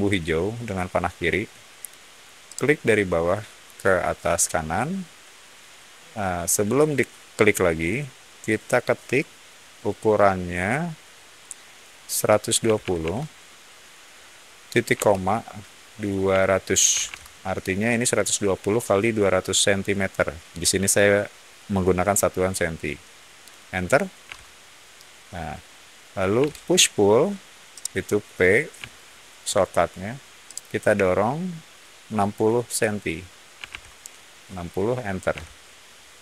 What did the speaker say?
hijau dengan panah kiri, klik dari bawah ke atas kanan. Sebelum diklik lagi, kita ketik ukurannya 120, titik koma 200. Artinya ini 120 kali 200 cm. Di sini saya menggunakan satuan senti. Enter. Nah, lalu push pull itu P shortcutnya, kita dorong 60 cm. 60, enter.